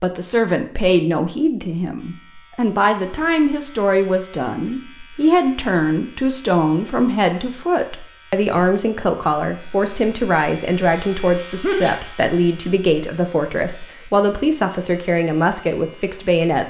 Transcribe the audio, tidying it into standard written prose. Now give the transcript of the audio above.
But the servant paid no heed to him, and by the time his story was done he had turned to stone from head to foot. The arms and coat collar forced him to rise and dragged him towards the steps that lead to the gate of the fortress, while the police officer carrying a musket with fixed bayonet